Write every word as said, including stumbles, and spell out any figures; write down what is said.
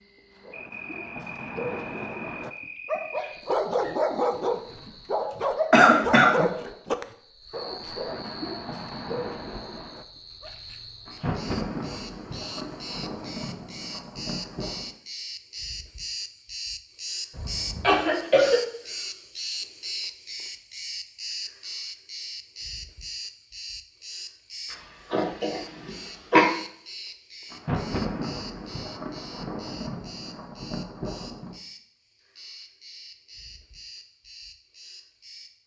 (no speech)